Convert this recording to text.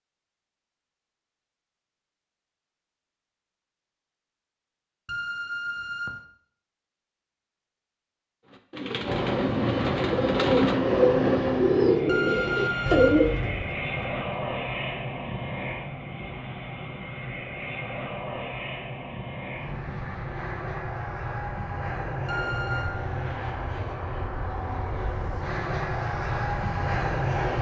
(no speech)